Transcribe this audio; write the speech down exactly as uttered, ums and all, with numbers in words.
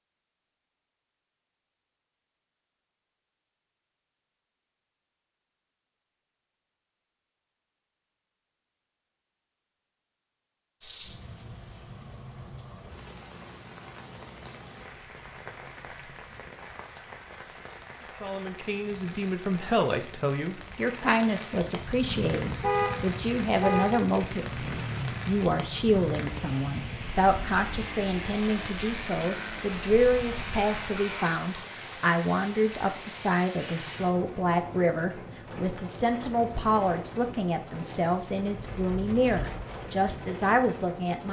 Solomon Kane is a demon from hell, I tell you. Your kindness was appreciated, but you have another motive. You are shielding someone. Without consciously intending to do so, the dreariest path to be found, I wandered up the side of the slow black river, with the sentinel pollards looking at themselves in its gloomy mirror, just as I was looking at